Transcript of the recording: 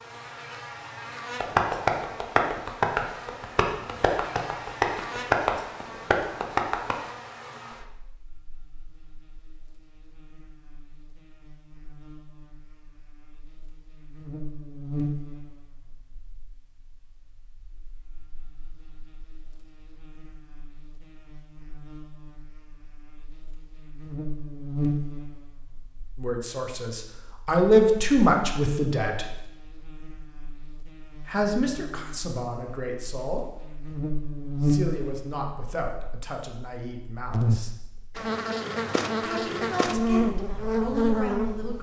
Word sources. I live too much with the dead. Has Mr. Casaubon a great soul? Celia was not without a touch of naive malice. How can you not get rolling around the little